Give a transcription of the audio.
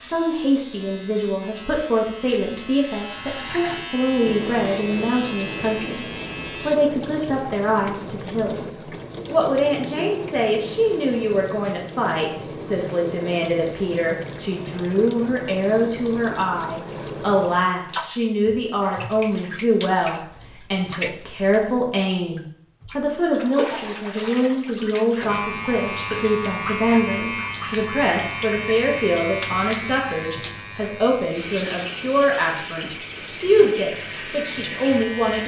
Some hasty individual has put forth a statement to the effect that cats can only be bred in a mountainous country, where they could lift up their eyes to the hills. "What would Aunt Jane say if she knew you were going to fight?" Cicely demanded of Peter. She drew her arrow to her eye. Alas, she knew the art only too well, and took careful aim. At the foot of Mill Street are the ruins of the old Gothic bridge that leads out to Banbury. The press for the Fairfield of Honest Suffrage has opened to an obscure aspirant. "Excuse it, but she only wanted